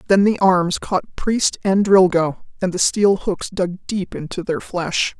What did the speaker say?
Then the arms caught Priest and Drilgo, and the steel hooks dug deep into their flesh.